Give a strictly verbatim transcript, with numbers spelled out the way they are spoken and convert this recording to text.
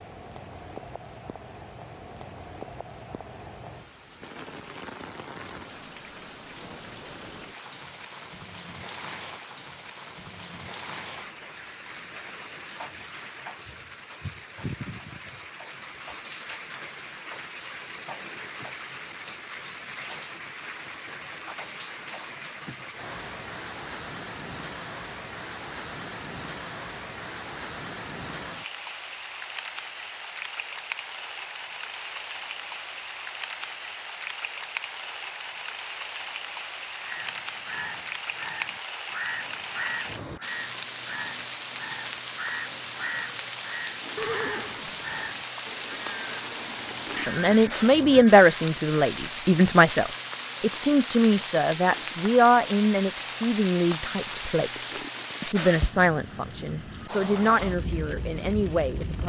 And it may be embarrassing to the lady, even to myself. It seems to me, sir, that we are in an exceedingly tight place. It must have been a silent function, so it did not interfere in any way with the